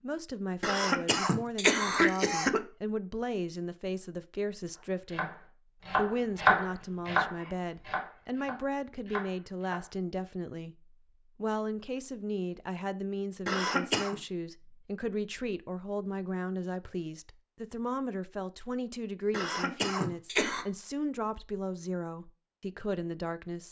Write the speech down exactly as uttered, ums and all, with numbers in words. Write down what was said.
Most of my firewood was more than half rotten, and would blaze in the face of the fiercest drifting. The winds could not demolish my bed, and my bread could be made to last indefinitely, while in case of need I had the means of making snowshoes, and could retreat or hold my ground as I pleased. The thermometer fell twenty-two degrees in a few minutes, and soon dropped below zero. He could in the darkness.